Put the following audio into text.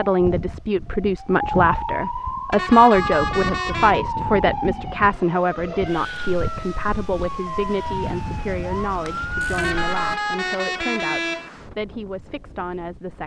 Settling the dispute produced much laughter. A smaller joke would have sufficed, for that Mr. Casson, however, did not feel it compatible with his dignity and superior knowledge to join in the laugh, until it turned out that he was fixed on as the